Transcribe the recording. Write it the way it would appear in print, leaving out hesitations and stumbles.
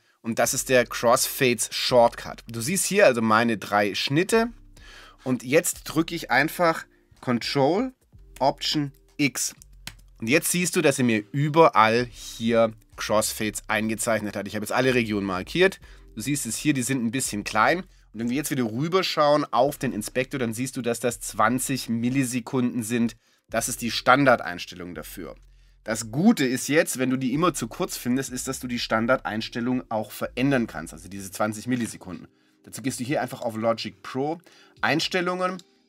Und das ist der Crossfades Shortcut. Du siehst hier also meine 3 Schnitte. Und jetzt drücke ich einfach Ctrl, Option, X. Und jetzt siehst du, dass er mir überall hier Crossfades eingezeichnet hat. Ich habe jetzt alle Regionen markiert. Du siehst es hier, die sind ein bisschen klein. Und wenn wir jetzt wieder rüberschauen auf den Inspektor, dann siehst du, dass das 20 Millisekunden sind. Das ist die Standardeinstellung dafür. Das Gute ist jetzt, wenn du die immer zu kurz findest, ist, dass du die Standardeinstellung auch verändern kannst. Also diese 20 Millisekunden. Dazu gehst du hier einfach auf Logic Pro, Einstellungen.